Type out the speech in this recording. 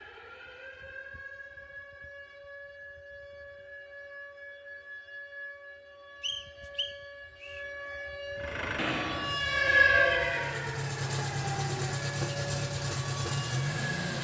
(no speech)